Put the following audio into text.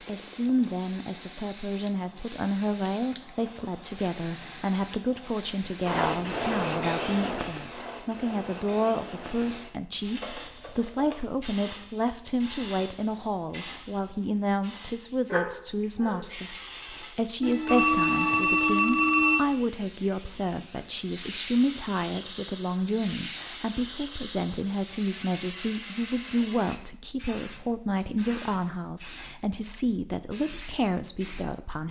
As soon then as the third Persian had put on her veil, they fled together, and had the good fortune to get out of the town without being observed. Knocking at the door of the first and chief, the slave who opened it left him to wait in the hall, while he announced his visit to his master. "As she is destined for the king, I would have you observe that she is extremely tired with the long journey, and before presenting her to his Majesty you would do well to keep her a fortnight in your own house, and to see that a little care is bestowed upon